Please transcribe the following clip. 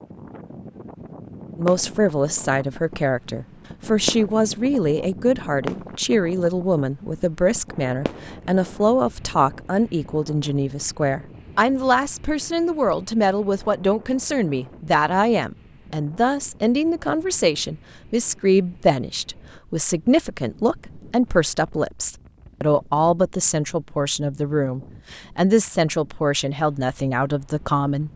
most frivolous side of her character, for she was really a good-hearted, cheery little woman with a brisk manner and a flow of talk unequalled in Geneva Square. "I'm the last person in the world to meddle with what don't concern me, that I am." And thus, ending the conversation, Miss Greeb vanished, with significant look and pursed-up lips, all but the central portion of the room, and this central portion held nothing out of the common.